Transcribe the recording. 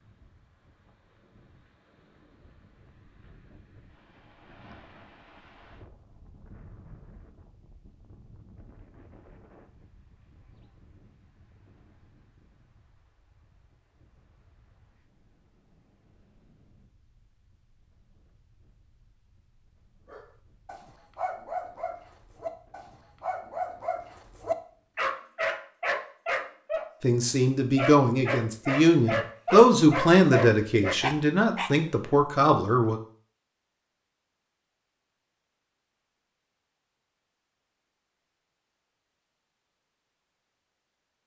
Things seemed to be going against the union. Those who planned the dedication did not think the poor cobbler was